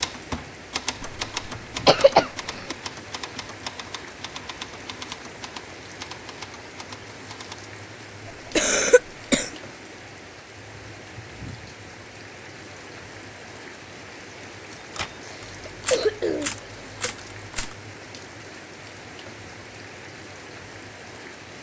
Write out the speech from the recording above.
(no speech)